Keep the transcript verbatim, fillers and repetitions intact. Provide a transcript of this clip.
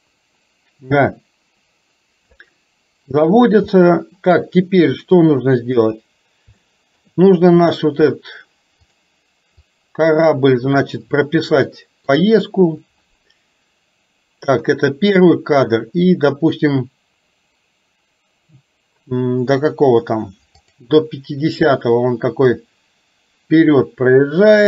Да. Заводится. Так, теперь что нужно сделать? Нужно наш вот этот корабль, значит, прописать поездку. Так, это первый кадр. И, допустим, до какого там? До пятидесятого он такой вперед проезжает.